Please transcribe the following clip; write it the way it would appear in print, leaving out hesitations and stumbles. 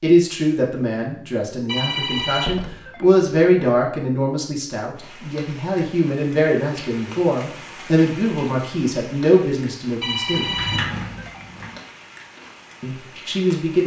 It is true that the man, dressed in the African fashion, was very dark and enormously stout, yet he had a human and very masculine form, and the beautiful Marquise had no business to make a mistake. She was beginning